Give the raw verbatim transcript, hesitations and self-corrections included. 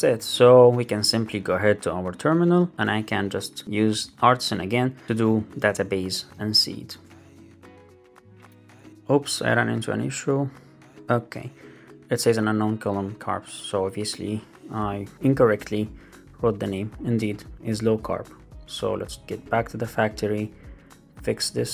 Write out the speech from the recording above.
it. So we can simply go ahead to our terminal and I can just use Artisan again to do database and seed. Oops, I ran into an issue. Okay, it says an unknown column carbs. So obviously I incorrectly wrote the name. Indeed, is low carb. So let's get back to the factory, fix this.